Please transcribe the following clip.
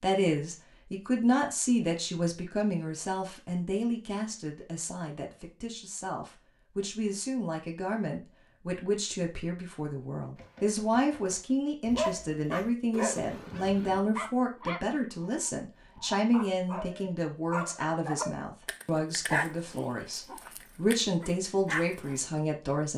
That is, he could not see that she was becoming herself and daily casted aside that fictitious self, which we assume like a garment with which to appear before the world. His wife was keenly interested in everything he said, laying down her fork the better to listen, chiming in, taking the words out of his mouth. Rugs covered the floors. Rich and tasteful draperies hung at doors